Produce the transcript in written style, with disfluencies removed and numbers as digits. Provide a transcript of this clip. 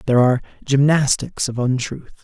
There are gymnastics of untruth.